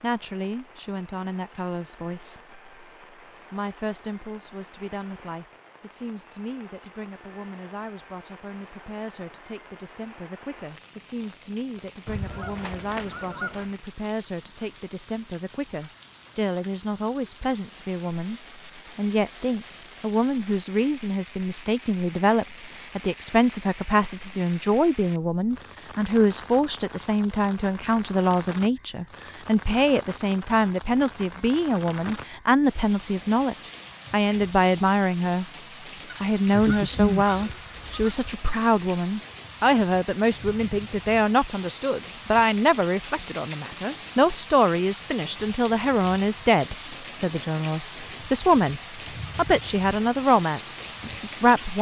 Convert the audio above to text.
Naturally, she went on in that colourless voice, my first impulse was to be done with life. It seems to me that to bring up a woman as I was brought up only prepares her to take the distemper the quicker. It seems to me that to bring up a woman as I was brought up only prepares her to take the distemper the quicker. Still, it is not always pleasant to be a woman. And yet think, a woman whose reason has been mistakenly developed at the expense of her capacity to enjoy being a woman, and who is forced at the same time to encounter the laws of nature, and pay at the same time the penalty of being a woman and the penalty of knowledge. I ended by admiring her. I had known her so well. She was such a proud woman. I have heard that most women think that they are not understood, but I never reflected on the matter. No story is finished until the heroine is dead, said the journalist. This woman, I bet she had another romance. Wrap